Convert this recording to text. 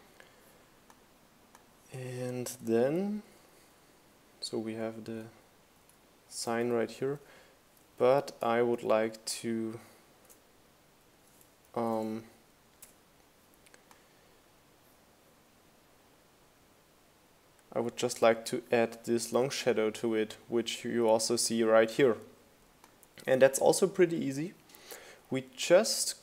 And then, so we have the sign right here, but I would like to I would just like to add this long shadow to it, which you also see right here. And that's also pretty easy. We just